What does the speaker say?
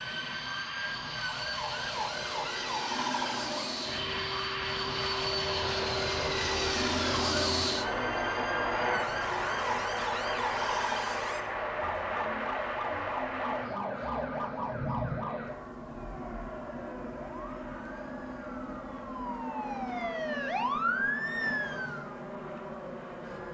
(no speech)